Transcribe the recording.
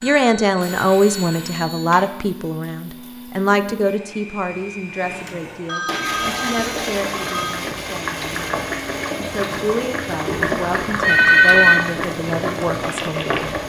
Your Aunt Ellen always wanted to have a lot of people around and liked to go to tea parties and dress a great deal, and she never cared for being so Julia Cloud was well content to go on with her beloved work as homemaker.